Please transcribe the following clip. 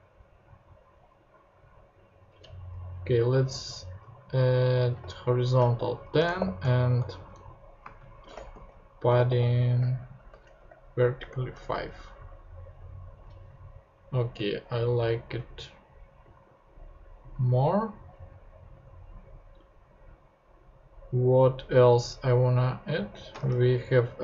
Okay, let's add horizontal 10 and padding vertically 5. Okay, I like it more. What else I wanna add? We have